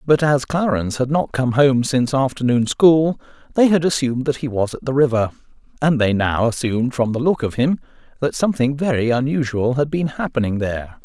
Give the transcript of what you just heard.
but as Clarence had not come home since afternoon school, they had assumed that he was at the river, and they now assumed from the look of him that something very unusual had been happening there.